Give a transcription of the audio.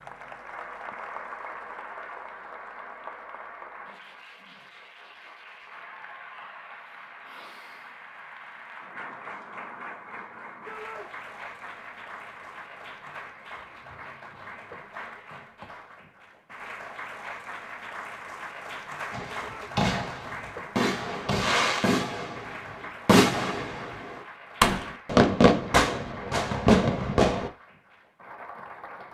(no speech)